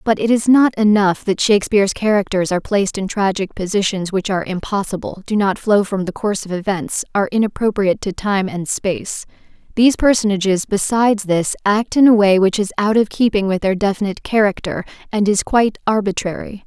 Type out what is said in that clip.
But it is not enough that Shakespeare's characters are placed in tragic positions which are impossible, do not flow from the course of events, are inappropriate to time and space. These personages, besides this, act in a way which is out of keeping with their definite character and is quite arbitrary.